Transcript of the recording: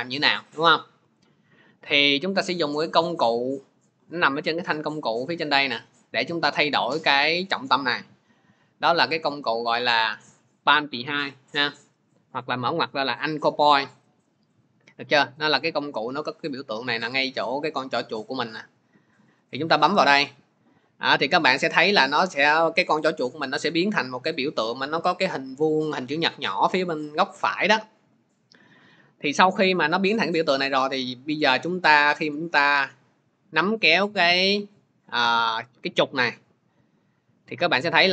làm như nào, đúng không? Thì chúng ta sẽ dùng cái công cụ nó nằm ở trên cái thanh công cụ phía trên đây nè, để chúng ta thay đổi cái trọng tâm này. Đó là cái công cụ gọi là pan behind ha, hoặc là mở ngoặc ra là anchor point, được chưa? Nó là cái công cụ nó có cái biểu tượng này là ngay chỗ cái con trỏ chuột của mình nè. Thì chúng ta bấm vào đây thì các bạn sẽ thấy là nó sẽ, cái con trỏ chuột của mình nó sẽ biến thành một cái biểu tượng mà nó có cái hình vuông, hình chữ nhật nhỏ phía bên góc phải đó. Thì sau khi mà nó biến thành cái biểu tượng này rồi thì bây giờ chúng ta, khi chúng ta nắm kéo cái trục này thì các bạn sẽ thấy là